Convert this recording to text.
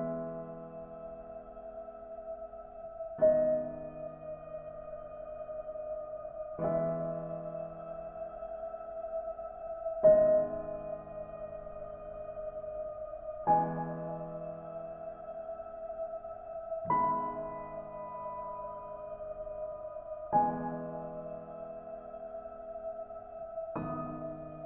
(no speech)